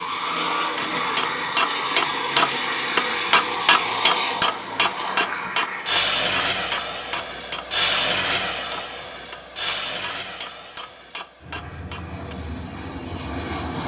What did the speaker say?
(no speech)